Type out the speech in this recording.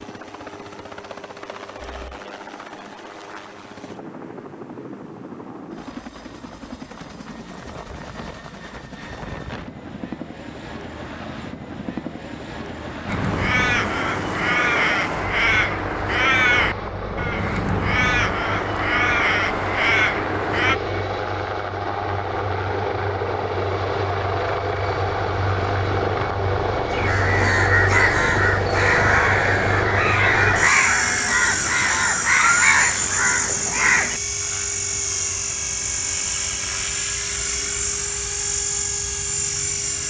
(no speech)